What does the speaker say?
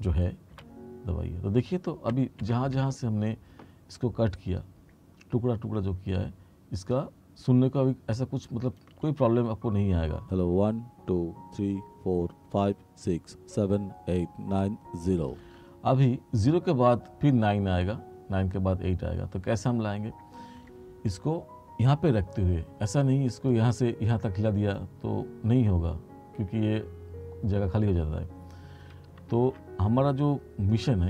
जो है दवाई है। तो देखिए, तो अभी जहाँ जहाँ से हमने इसको कट किया, टुकड़ा टुकड़ा जो किया है, इसका सुनने का भी ऐसा कुछ मतलब कोई प्रॉब्लम आपको नहीं आएगा। हेलो 1 2 3 4 5 6 7 8 9 0। अभी 0 के बाद फिर 9 आएगा, 9 के बाद 8 आएगा। तो कैसे हम लाएंगे इसको यहाँ पे रखते हुए? ऐसा नहीं इसको यहाँ से यहाँ तक हिला दिया तो नहीं होगा, क्योंकि ये जगह खाली हो जाता है। तो हमारा जो मिशन है